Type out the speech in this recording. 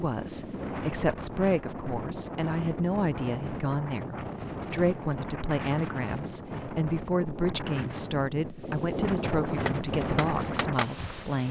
was, except Sprague, of course, and I had no idea he'd gone there. Drake wanted to play anagrams, and before the bridge game started, I went to the trophy room to get the box," Miles explained.